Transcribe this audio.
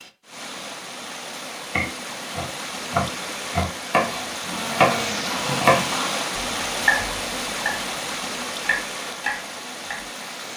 (no speech)